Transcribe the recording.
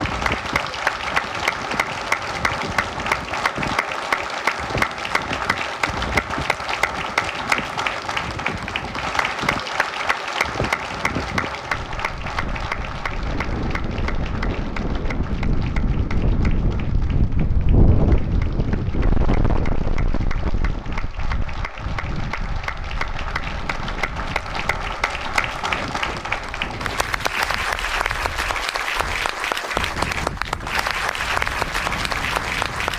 (no speech)